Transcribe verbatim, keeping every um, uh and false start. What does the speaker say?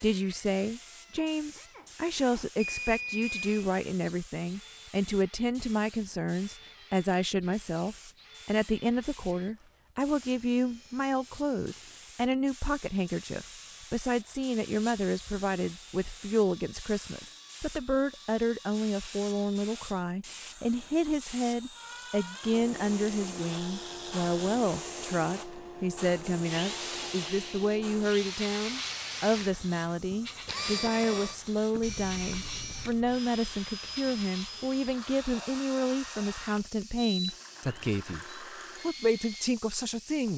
did you say? James, I shall expect you to do right in everything, and to attend to my concerns as I should myself, and at the end of the quarter I will give you my old clothes and a new pocket handkerchief, besides seeing that your mother is provided with fuel against Christmas." But the bird uttered only a forlorn little cry, and hid his head again under his wing. "Well, well, Trot," he said, coming up, "is this the way you hurry to town?" Of this malady Desire was slowly dying, for no medicine could cure him, or even give him any relief from his constant pain. Said Katy, "What made him think of such a thing?